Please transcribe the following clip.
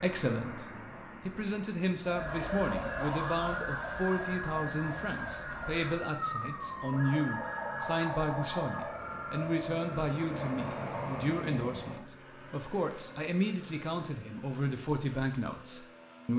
Excellent. He presented himself this morning with a bond of 40,000 francs, payable at sight on you, signed by Busoni, and returned by you to me, with your endorsement. Of course, I immediately counted him over the 40 banknotes.